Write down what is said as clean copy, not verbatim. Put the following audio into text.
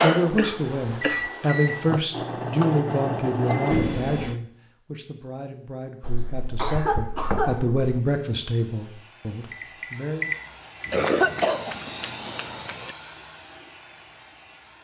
Under whisk away, having first duly gone through the amount of badgering which the bride and bridegroom have to suffer at the wedding breakfast table, Mary